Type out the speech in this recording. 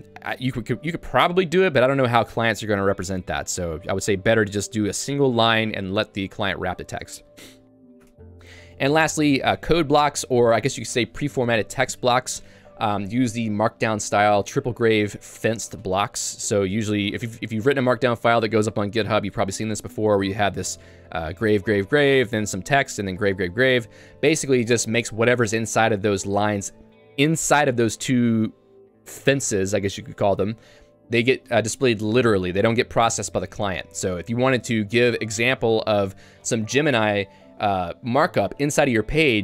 you could probably do it, but I don't know how clients are going to represent that. So I would say better to just do a single line and let the client wrap the text. And lastly, code blocks, or I guess you could say pre-formatted text blocks. Use the markdown style triple grave fenced blocks. So usually if you've written a markdown file that goes up on GitHub, you've probably seen this before, where you have this grave, grave, grave, then some text, and then grave, grave, grave. Basically just makes whatever's inside of those lines, inside of those two fences, I guess you could call them, they get displayed literally. They don't get processed by the client. So if you wanted to give example of some Gemini markup inside of your page,